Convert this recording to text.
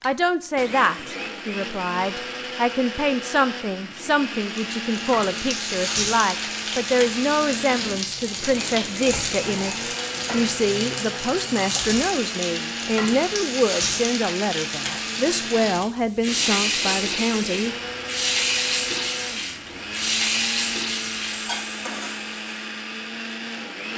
"I don't say that," he replied. "I can paint something which you can call a picture if you like, but there is no resemblance to the Princess Ziska in it." "You see, the postmaster knows me, and never would send a letter back." This well had been sunk by the county